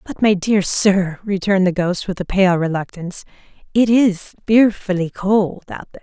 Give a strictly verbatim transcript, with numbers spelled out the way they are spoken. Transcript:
"But, my dear sir," returned the ghost with a pale reluctance, "it is fearfully cold out there."